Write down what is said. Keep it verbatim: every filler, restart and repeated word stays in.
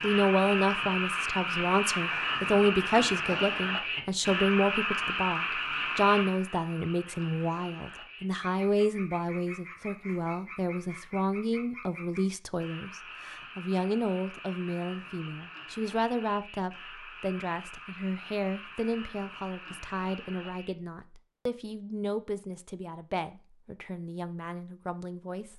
We know well enough why Missus Tubbs wants her. It's only because she's good looking, and she'll bring more people to the bar. John knows that, and it makes him wild. In the highways and byways of Clerkenwell, there was a thronging of released toilers, of young and old, of male and female. She was rather wrapped up than dressed, and her hair, thin and pale-colored, was tied in a ragged knot. "If you've no business to be out of bed," returned the young man in a grumbling voice.